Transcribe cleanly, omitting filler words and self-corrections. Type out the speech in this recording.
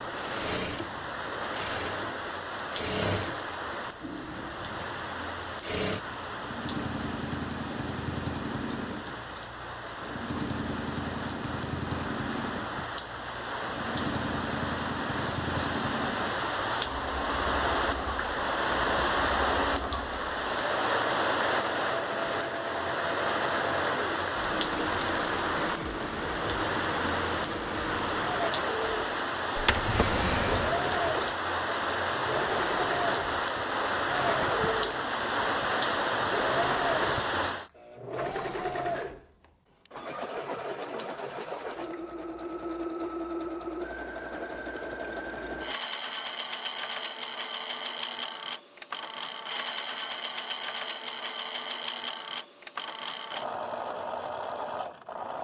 (no speech)